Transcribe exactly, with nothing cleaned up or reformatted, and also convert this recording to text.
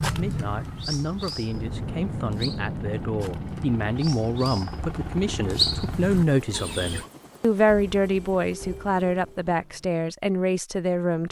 At midnight, a number of the Indians came thundering at their door, demanding more rum, but the commissioners took no notice of them. Two very dirty boys who clattered up the back stairs and raced to their room